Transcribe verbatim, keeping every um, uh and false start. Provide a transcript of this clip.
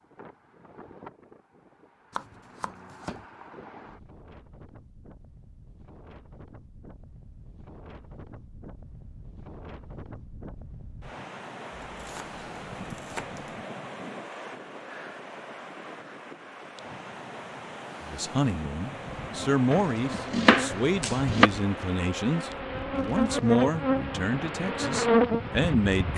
This honeymoon, Sir Maurice, swayed by his inclinations, once more returned to Texas and made